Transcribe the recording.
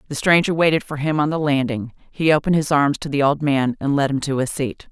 The stranger waited for him on the landing. He opened his arms to the old man and led him to a seat.